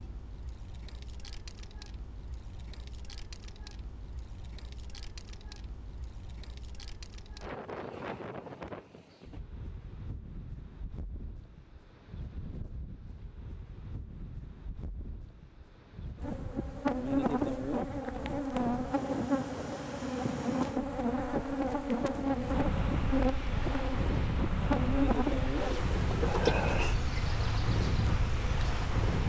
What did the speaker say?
(no speech)